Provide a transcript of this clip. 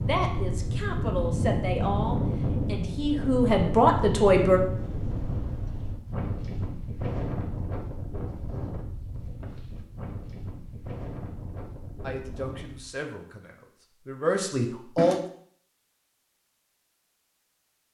"That is capital," said they all, and he who had brought the toy bird at the junction of several canals. Reversely, all